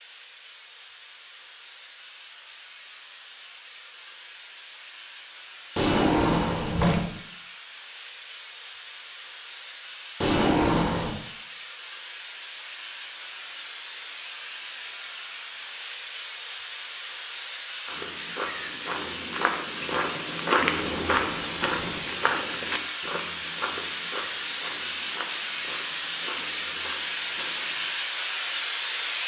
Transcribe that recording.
(no speech)